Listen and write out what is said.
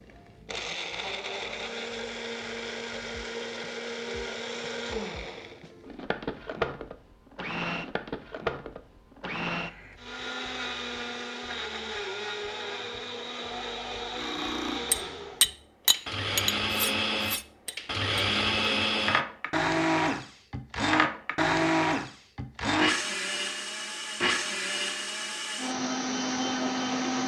(no speech)